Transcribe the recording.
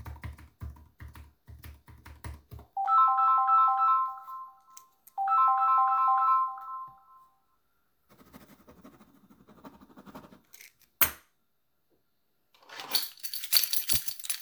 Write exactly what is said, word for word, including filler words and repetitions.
(no speech)